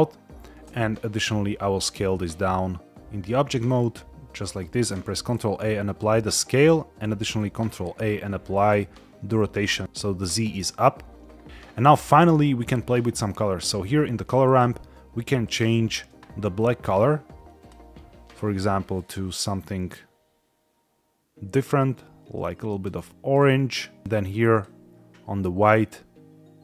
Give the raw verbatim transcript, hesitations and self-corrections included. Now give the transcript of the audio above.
And additionally, I will scale this down in the object mode, just like this, and press control A and apply the scale, and additionally control A and apply the rotation, so the Z is up. And now finally we can play with some colors. So here in the color ramp, we can change the black color, for example, to something different, like a little bit of orange. Then here on the white,